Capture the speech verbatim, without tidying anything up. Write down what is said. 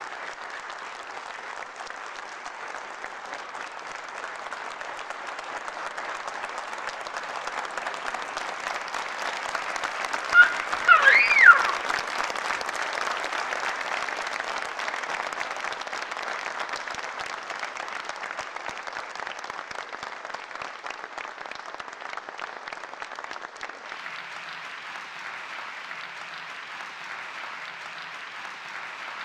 (no speech)